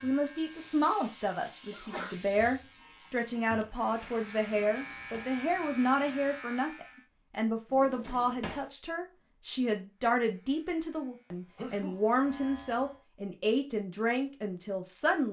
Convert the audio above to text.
We must eat the smallest of us, repeated the bear, stretching out a paw towards the hare. But the hare was not a hare for nothing, and before the paw had touched her, she had darted deep into the wood and warmed himself and ate and drank until suddenly